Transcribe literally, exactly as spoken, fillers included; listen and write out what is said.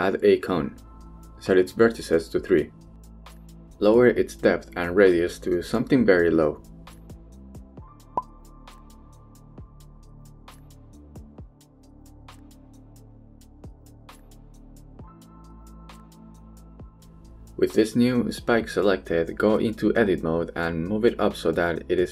Add a cone. Set its vertices to three. Lower its depth and radius to something very low. With this new spike selected, go into edit mode and move it up so that it is